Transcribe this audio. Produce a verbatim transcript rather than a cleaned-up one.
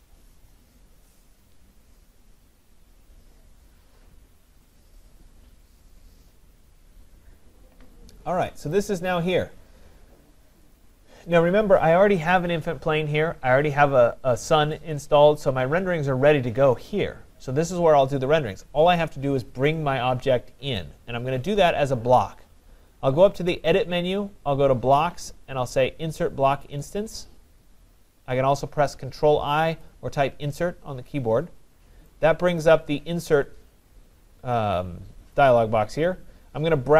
All right, so this is now here. Now remember, I already have an infant plane here. I already have a, a sun installed, so my renderings are ready to go here. So this is where I'll do the renderings. All I have to do is bring my object in, and I'm going to do that as a block. I'll go up to the Edit menu, I'll go to Blocks, and I'll say Insert Block Instance. I can also press Control I or type Insert on the keyboard. That brings up the Insert um, dialog box here. I'm going to